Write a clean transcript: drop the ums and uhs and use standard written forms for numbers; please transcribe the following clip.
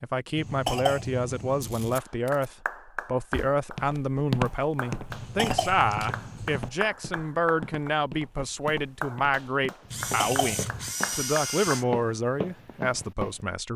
If I keep my polarity as it was when left the Earth, both the Earth and the Moon repel me. Thinks I, if Jackson Bird can now be persuaded to migrate, I'll win. To Doc Livermore's, are you? Asked the postmaster.